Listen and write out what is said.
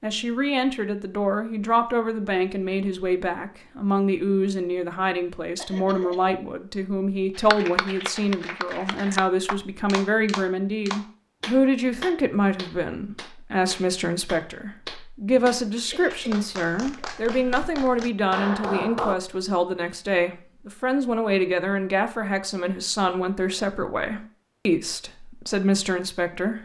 As she re-entered at the door, he dropped over the bank and made his way back, among the ooze and near the hiding place, to Mortimer Lightwood, to whom he told what he had seen of the girl, and how this was becoming very grim indeed. "Who did you think it might have been?" asked Mr. Inspector. "Give us a description, sir." There being nothing more to be done until the inquest was held the next day, the friends went away together, and Gaffer Hexam and his son went their separate way. "East," said Mr. Inspector.